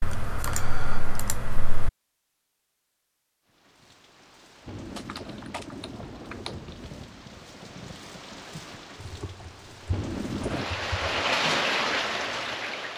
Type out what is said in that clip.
(no speech)